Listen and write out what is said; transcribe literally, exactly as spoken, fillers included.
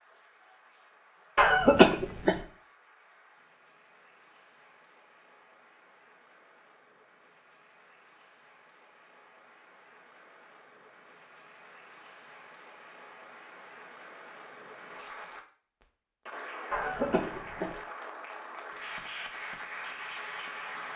(no speech)